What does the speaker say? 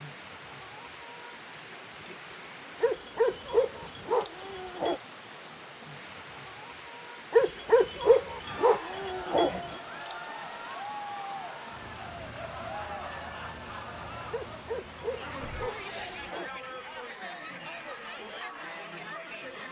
(no speech)